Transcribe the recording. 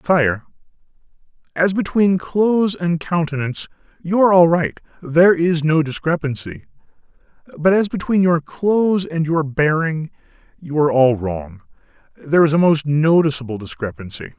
Fire. As between clothes and countenance, you're all right. There is no discrepancy. But as between your clothes and your bearing, you are all wrong. There is a most noticeable discrepancy.